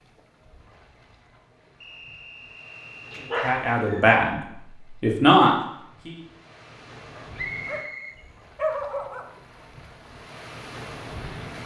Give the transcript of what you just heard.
Cat out of the bag. If not,